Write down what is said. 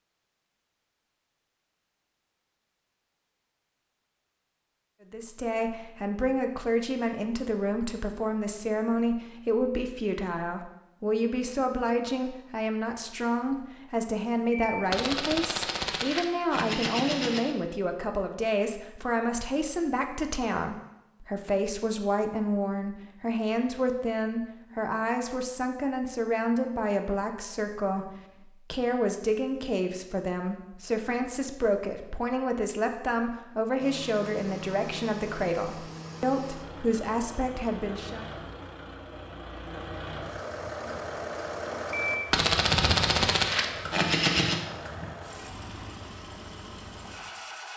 This day and bring a clergyman into the room to perform the ceremony, it would be futile. Will you be so obliging, I am not strong, as to hand me that writing case? Even now I can only remain with you a couple of days, for I must hasten back to town." Her face was white and worn, her hands were thin, her eyes were sunken and surrounded by a black circle. Care was digging caves for them. Sir Francis broke it, pointing with his left thumb over his shoulder in the direction of the cradle. Guilt, whose aspect had been shown.